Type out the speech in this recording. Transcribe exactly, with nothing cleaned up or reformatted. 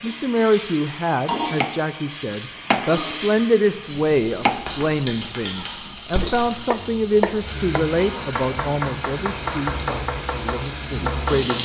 Mister Merrithew had, as Jackie said, the splendidest way of explaining things, and found something of interest to relate about almost every street of the little city.